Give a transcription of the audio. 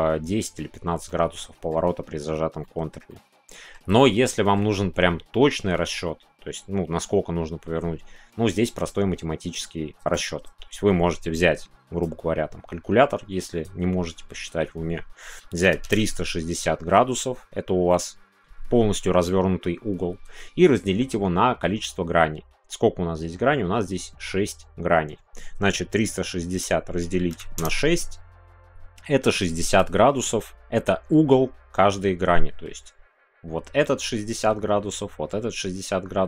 10 или 15 градусов поворота при зажатом контуре. Но если вам нужен прям точный расчет, то есть, ну, насколько нужно повернуть, ну, здесь простой математический расчет. То есть вы можете взять, грубо говоря, там калькулятор, если не можете посчитать в уме, взять 360 градусов, это у вас полностью развернутый угол, и разделить его на количество граней. Сколько у нас здесь граней? У нас здесь 6 граней. Значит, 360 разделить на 6, это 60 градусов, это угол каждой грани. То есть вот этот 60 градусов, вот этот 60 градусов.